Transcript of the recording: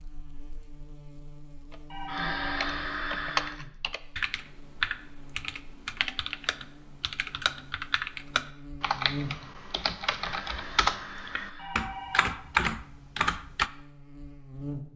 (no speech)